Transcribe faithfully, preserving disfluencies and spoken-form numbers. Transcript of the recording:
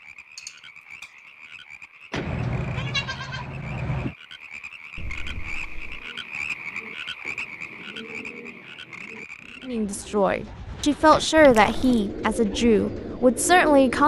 Destroyed. She felt sure that he, as a Jew, would certainly